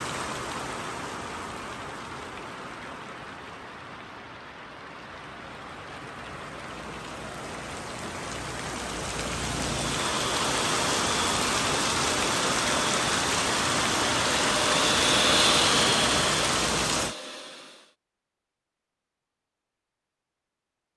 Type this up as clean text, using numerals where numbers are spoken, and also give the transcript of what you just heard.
(no speech)